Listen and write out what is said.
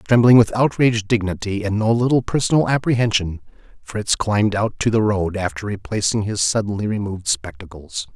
Trembling with outraged dignity and no little personal apprehension, Fritz climbed out to the road after replacing his suddenly removed spectacles.